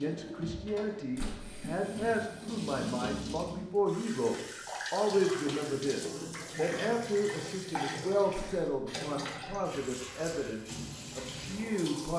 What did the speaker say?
Yet Christianity has passed through my mind long before he wrote. Always remember this, that after a system is well settled upon positive evidence, a few